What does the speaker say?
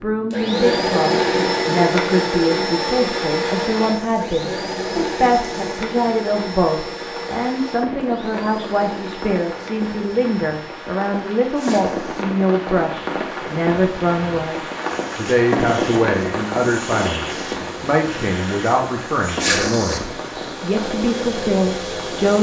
Broom and Dipcloth never could be as successful as they once had been. Miss Beth had presided over both, and something of her housewifely spirit seemed to linger around the little moths in the old brush, never thrown away. The day passed away in utter silence. Night came without recurrence or noise. Yet to be fulfilled,